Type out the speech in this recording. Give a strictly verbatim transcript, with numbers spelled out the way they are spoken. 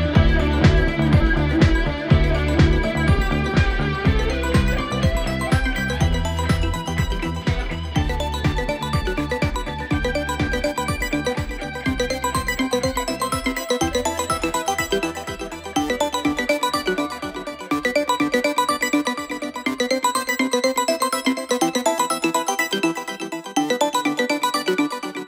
(no speech)